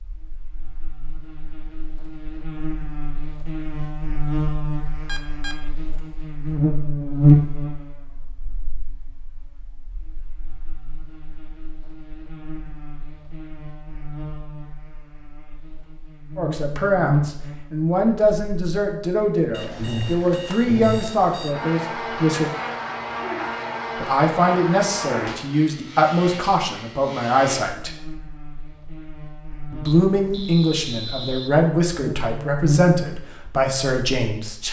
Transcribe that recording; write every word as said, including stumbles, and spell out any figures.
Per ounce, and one dozen dessert ditto ditto. There were three young stockbrokers, which I find it necessary to use the utmost caution about my eyesight. Blooming Englishmen of their red-whiskered type represented by Sir James